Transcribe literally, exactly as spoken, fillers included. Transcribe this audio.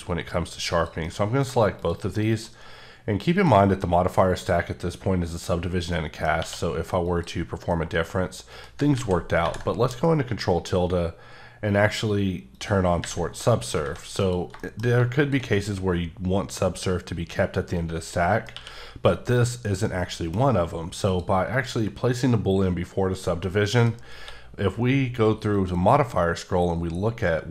when it comes to sharpening. So I'm going to select both of these. And keep in mind that the modifier stack at this point is a subdivision and a cast. So if I were to perform a difference, things worked out. But let's go into control tilde and actually turn on sort subsurf. So there could be cases where you want subsurf to be kept at the end of the stack, but this isn't actually one of them. So by actually placing the Boolean before the subdivision, if we go through the modifier scroll and we look at